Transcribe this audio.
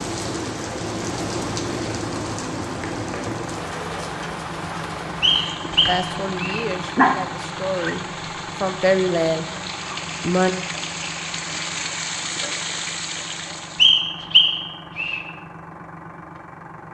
Last 20 years, we got the story from Fairyland. Money.